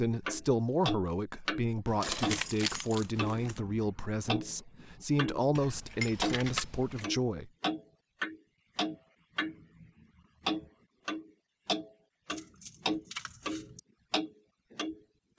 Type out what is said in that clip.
Then, still more heroic, being brought to the stake for denying the real presence, seemed almost in a transport of joy.